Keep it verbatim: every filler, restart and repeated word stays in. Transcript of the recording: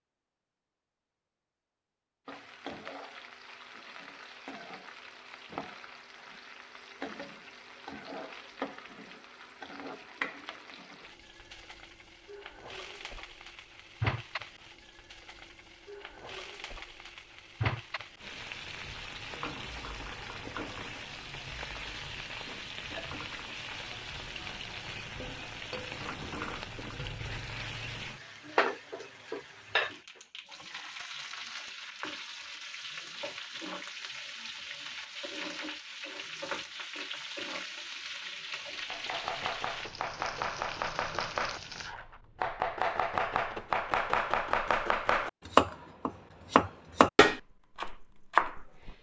(no speech)